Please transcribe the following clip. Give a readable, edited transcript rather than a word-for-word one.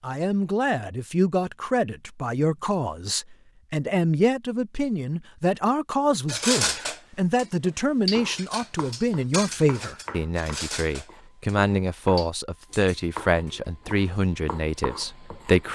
I am glad if you got credit by your cause, and am yet of opinion that our cause was good, and that the determination ought to have been in your favour. In 93, commanding a force of 30 French and 300 natives, they